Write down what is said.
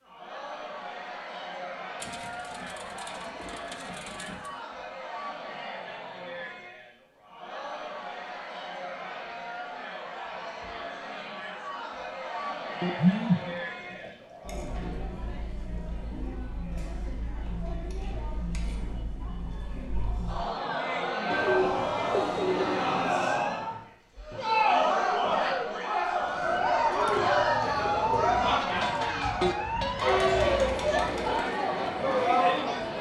(no speech)